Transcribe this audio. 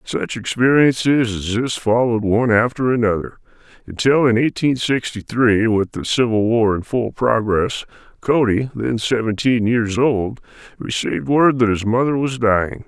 Such experiences as this followed one after another, until in 1863, with the Civil War in full progress, Cody, then 17 years old, received word that his mother was dying.